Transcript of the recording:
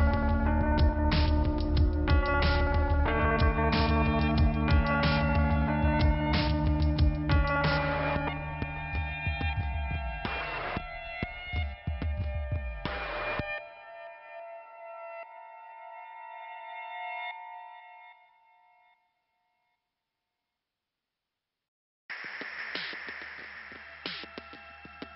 (no speech)